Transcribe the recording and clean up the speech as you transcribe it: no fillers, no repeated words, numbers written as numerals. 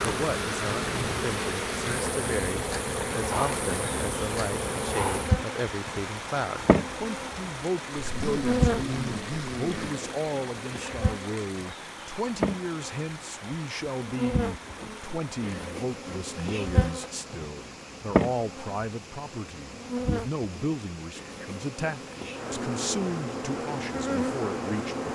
For what is not invented seems to vary as often as the light and shade of every fleeting cloud. 20 voteless billions voteless all against our will. 20 years hence we shall be 20 voteless millions still. They're all private property, with no building restrictions attached. It's consumed to ashes before it reached